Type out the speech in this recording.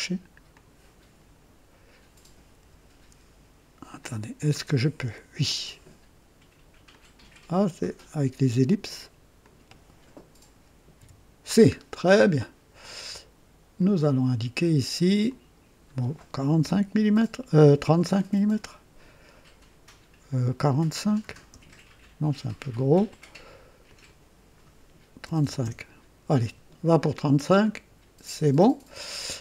Attendez, est-ce que je peux? Oui. Ah, c'est avec les ellipses. C'est très bien. Nous allons indiquer ici, bon, 45 mm, 35 mm, 45, non c'est un peu gros, 35, allez, on va pour 35, c'est bon.